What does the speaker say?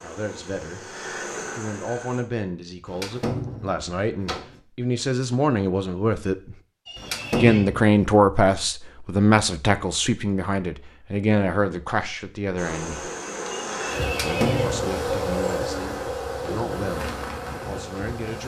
There's Vedder. He went off on a bend, as he calls it, last night, and even he says this morning it wasn't worth it. Again, the crane tore past, with a massive tackle sweeping behind it, and again I heard the crash at the other end. Not well. Also, get a